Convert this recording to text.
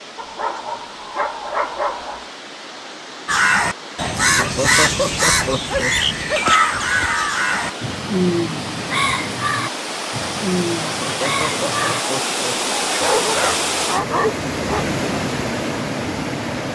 (no speech)